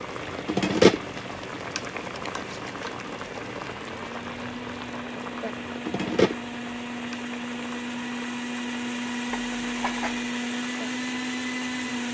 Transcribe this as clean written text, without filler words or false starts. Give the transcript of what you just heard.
(no speech)